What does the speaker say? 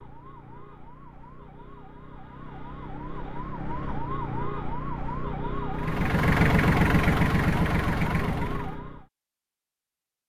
(no speech)